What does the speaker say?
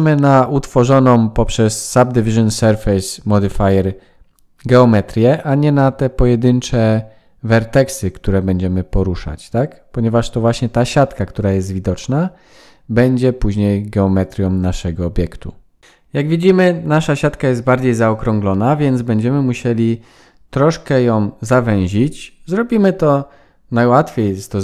na utworzoną poprzez Subdivision Surface Modifier geometrię, a nie na te pojedyncze werteksy, które będziemy poruszać, tak? Ponieważ to właśnie ta siatka, która jest widoczna, będzie później geometrią naszego obiektu. Jak widzimy, nasza siatka jest bardziej zaokrąglona, więc będziemy musieli troszkę ją zawęzić. Zrobimy to najłatwiej, jest to